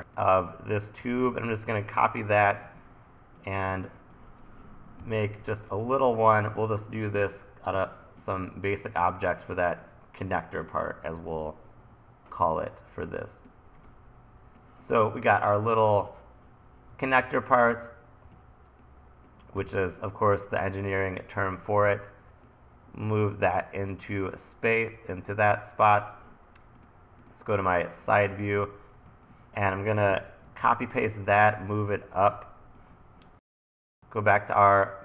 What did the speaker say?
of this tube, and I'm just going to copy that and make just a little one. We'll just do this out of some basic objects for that connector part, as we'll call it for this. So we got our little connector parts, which is of course the engineering term for it. Move that into space, into that spot. Let's go to my side view, and I'm gonna copy paste that, move it up, go back to our